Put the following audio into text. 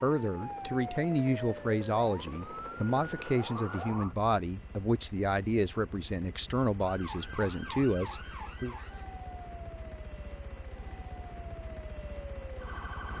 Further, to retain the usual phraseology, the modifications of the human body, of which the ideas represent external bodies as present to us,